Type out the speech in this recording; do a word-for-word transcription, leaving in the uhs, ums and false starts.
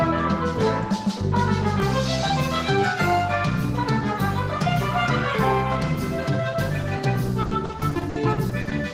(no speech)